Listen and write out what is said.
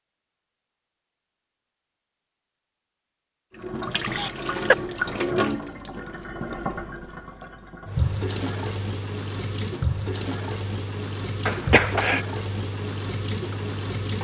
(no speech)